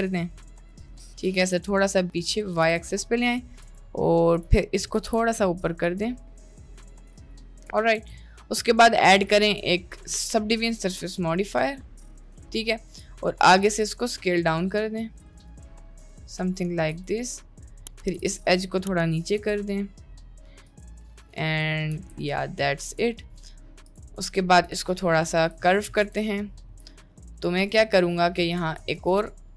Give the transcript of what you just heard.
दें। ठीक है, ऐसे थोड़ा सा पीछे वाई एक्सिस पे ले आएँ और फिर इसको थोड़ा सा ऊपर कर दें। ऑलराइट, उसके बाद ऐड करें एक सब डिवीजन सरफेस मॉडिफायर। ठीक है, और आगे से इसको स्केल डाउन कर दें समथिंग लाइक दिस। फिर इस एज को थोड़ा नीचे कर दें एंड या दैट्स इट। उसके बाद इसको थोड़ा सा कर्व करते हैं। तो मैं क्या करूँगा कि यहाँ एक और